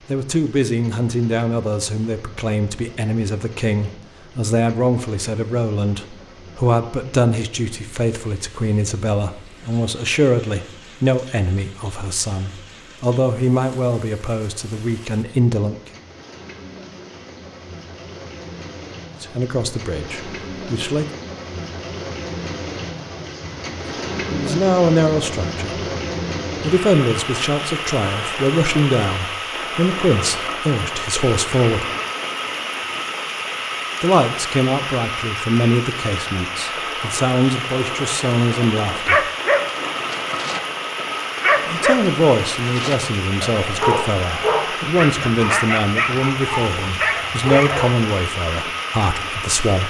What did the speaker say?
They were too busy in hunting down others whom they proclaimed to be enemies of the king, as they had wrongfully said of Roland, who had but done his duty faithfully to Queen Isabella, and was assuredly no enemy of her son, although he might well be opposed to the weak and indolent. And across the bridge, which lay is now a narrow structure. The defenders, with shouts of triumph, were rushing down, when the prince urged his horse forward. The lights came out brightly from many of the casements, with sounds of boisterous songs and laughter. The tone of voice and the addressing of himself as Goodfellow at once convinced the man that the woman before him was no common wayfarer, heart of the swamp.